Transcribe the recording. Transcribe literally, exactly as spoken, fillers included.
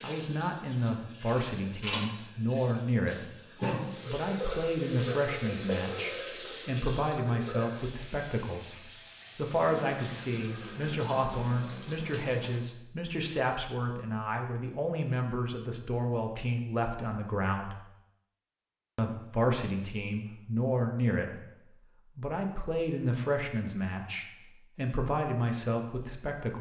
I was not in the varsity team, nor near it, but I played in the freshman's match and provided myself with spectacles. So far as I could see, Mister Hawthorne, Mister Hedges, Mister Sapsworth, and I were the only members of the Storwell team left on the ground. The varsity team, nor near it, but I played in the freshman's match and provided myself with spectacles.